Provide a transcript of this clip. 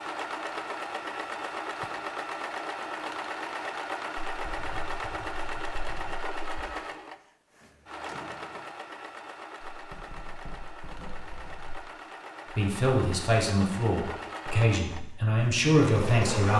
Being fell with his face on the floor, occasion, and I am sure of your thanks hereafter.